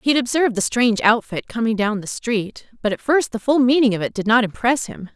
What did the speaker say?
He'd observed the strange outfit coming down the street, but at first the full meaning of it did not impress him.